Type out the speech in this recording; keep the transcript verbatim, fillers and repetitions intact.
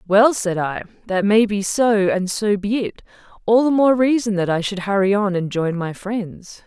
"Well," said I, "that may be so, and so be it. All the more reason that I should hurry on and join my friends."